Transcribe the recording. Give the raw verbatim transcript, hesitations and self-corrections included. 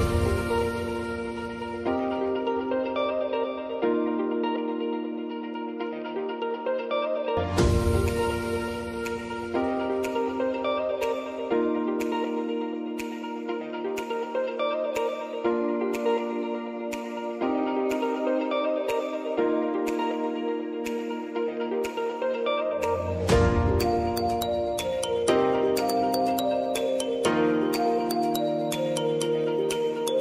(no speech)